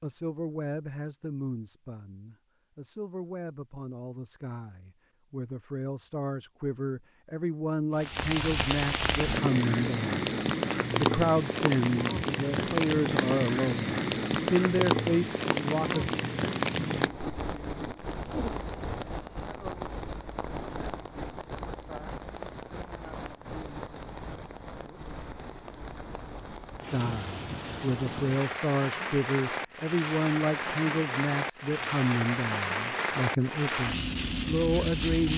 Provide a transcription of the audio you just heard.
A silver web has the moon spun, a silver web upon all the sky, where the frail stars quiver, every one like tangled gnats that hum and die. The crowd sings, their players are alone, in their faith raucous. Where the frail stars quiver, every one like tangled gnats that hum and die. Like an opal, lo, a gray